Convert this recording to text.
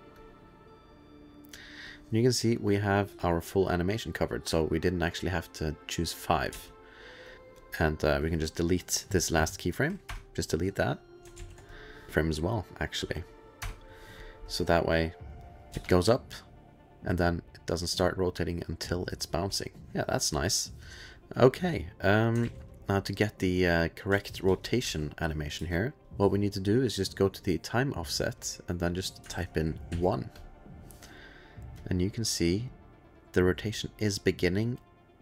And you can see we have our full animation covered, so we didn't actually have to choose 5. And we can just delete this last keyframe. Just delete that frame as well, actually. So that way it goes up and then it doesn't start rotating until it's bouncing. Yeah, that's nice. Okay, now to get the correct rotation animation here, what we need to do is just go to the time offset and then just type in 1. And you can see the rotation is beginning